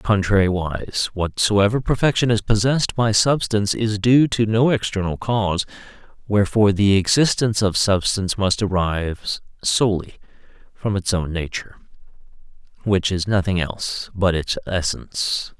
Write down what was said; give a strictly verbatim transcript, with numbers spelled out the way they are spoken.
Contrariwise, whatsoever perfection is possessed by substance is due to no external cause, wherefore the existence of substance must arise solely from its own nature, which is nothing else but its essence.